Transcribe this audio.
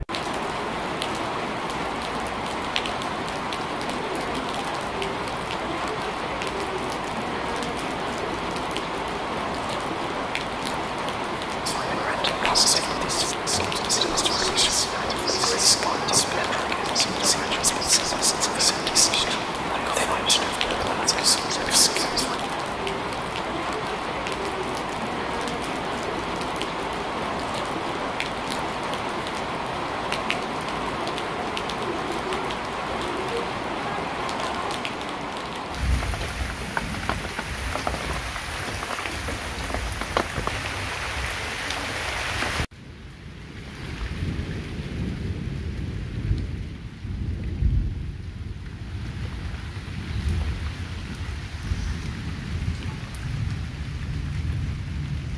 (no speech)